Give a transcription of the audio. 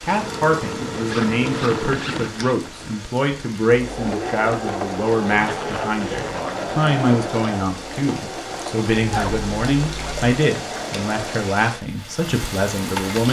Cat tarping is the name for a purchase of ropes employed to brace in the shrouds of the lower mast behind there. Time I was going off too, so bidding her good morning, I did, and left her laughing. Such a pleasant little woman.